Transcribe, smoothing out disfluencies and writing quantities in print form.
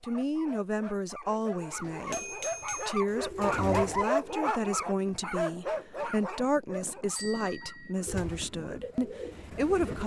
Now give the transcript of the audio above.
To me, November is always May. Tears are always laughter that is going to be, and darkness is light misunderstood. It would have